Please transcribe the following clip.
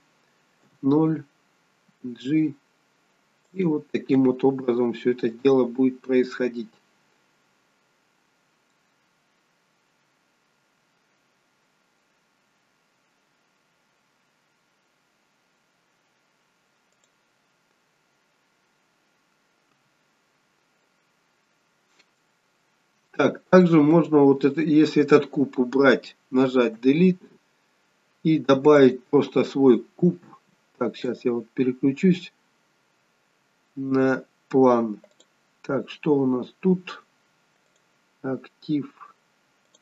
0, G. И вот таким вот образом все это дело будет происходить. Так, также можно вот это, если этот куб убрать, нажать Delete и добавить просто свой куб. Так, сейчас я вот переключусь на план. Так, что у нас тут? Актив.